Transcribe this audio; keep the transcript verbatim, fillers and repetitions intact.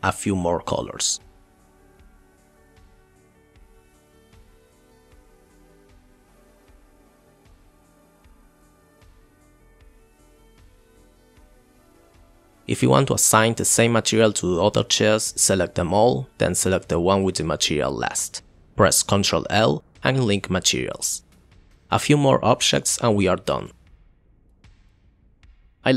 a few more colors. If you want to assign the same material to other chairs, select them all, then select the one with the material last. Press control L and link materials. A few more objects and we are done.